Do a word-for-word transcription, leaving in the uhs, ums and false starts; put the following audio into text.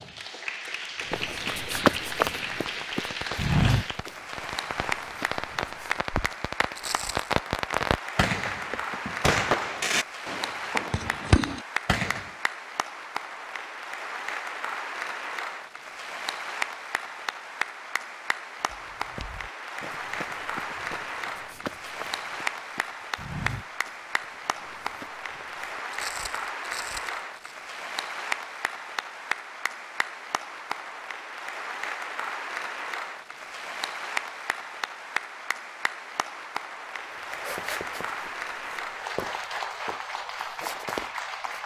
(no speech)